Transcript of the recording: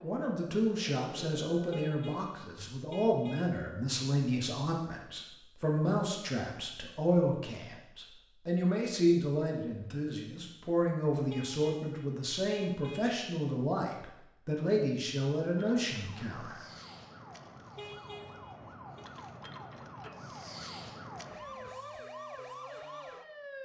One of the tool shops has open air boxes with all manner of miscellaneous oddments, from mouse traps to oil cans, and you may see delighted enthusiasts poring over the assortment with the same professional delight that ladies show at a notion counter.